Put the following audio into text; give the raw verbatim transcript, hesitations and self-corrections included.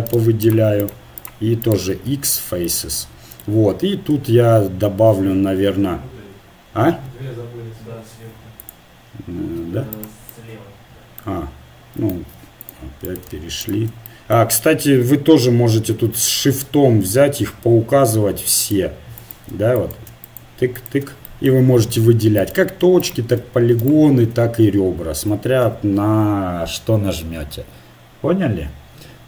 повыделяю. И тоже X Faces. Вот. И тут я добавлю, наверное... А? Две забыли, да, сверху. Да? Слева. А, ну, опять перешли. А, кстати, вы тоже можете тут с шифтом взять их, поуказывать все. Да, вот. Тык-тык. И вы можете выделять как точки, так полигоны, так и ребра, смотря на что нажмете. Поняли?